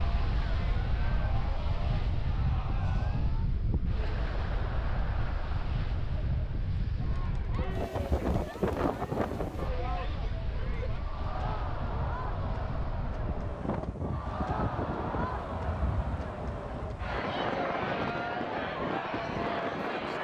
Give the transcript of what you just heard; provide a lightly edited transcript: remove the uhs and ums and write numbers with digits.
(no speech)